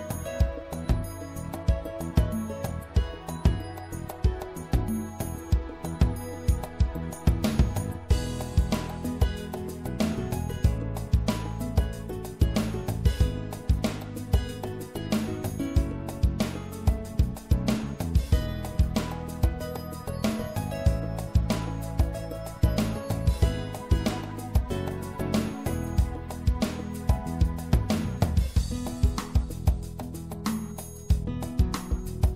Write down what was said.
(no speech)